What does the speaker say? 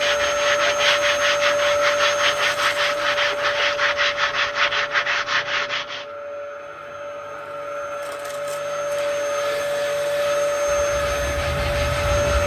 (no speech)